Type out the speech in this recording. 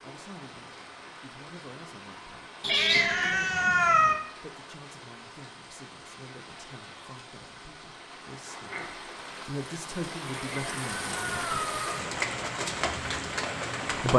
Alsana dedi. İdmanı da oynasana. But the chance of my family sickness will let the town of 5,000 people will sleep. And that this token would be recommended.